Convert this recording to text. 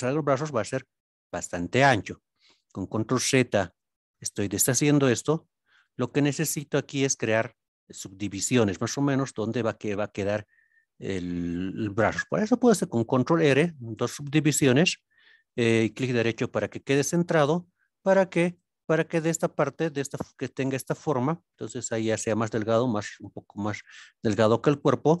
los brazos va a ser bastante ancho. Con control Z estoy deshaciendo esto. Lo que necesito aquí es crear subdivisiones, más o menos, donde va a quedar el brazo. Por eso puedo hacer con control R, 2 subdivisiones, clic derecho para que quede centrado, para que de esta parte, que tenga esta forma. Entonces ahí ya sea más delgado, un poco más delgado que el cuerpo.